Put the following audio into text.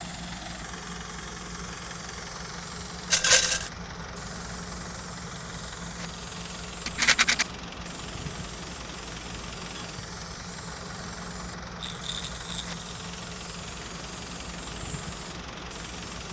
(no speech)